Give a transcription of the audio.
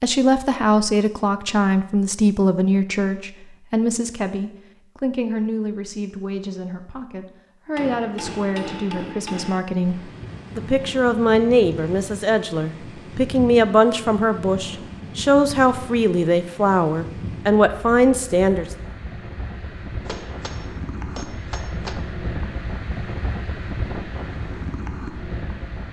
As she left the house, 8 o'clock chimed from the steeple of a near church, and Mrs. Kebby, clinking her newly received wages in her pocket, hurried out of the square to do her Christmas marketing. The picture of my neighbor, Mrs. Edgeler, picking me a bunch from her bush, shows how freely they flower and what fine standards.